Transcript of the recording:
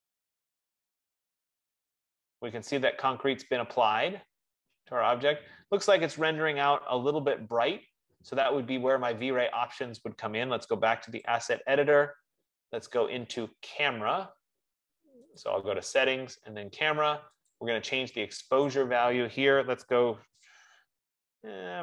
We can see that concrete's been applied to our object. Looks like it's rendering out a little bit bright. So that would be where my V-Ray options would come in. Let's go back to the asset editor. Let's go into camera. So I'll go to settings and then camera. We're going to change the exposure value here. Let's go